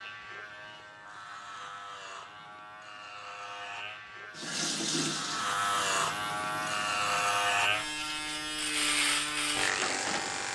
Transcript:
(no speech)